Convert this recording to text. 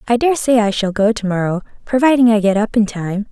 I dare say I shall go tomorrow, providing I get up in time.